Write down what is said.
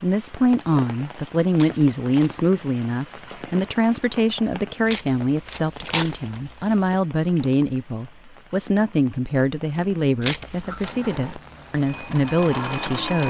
From this point on, the flitting went easily and smoothly enough, and the transportation of the Carey family itself to Greentown, on a mild budding day in April, was nothing compared to the heavy labour that had preceded it. The and ability which he showed